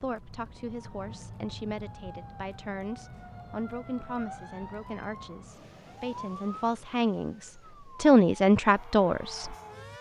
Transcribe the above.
Thorpe talked to his horse, and she meditated, by turns, on broken promises and broken arches, batons and false hangings, tilneys and trap doors.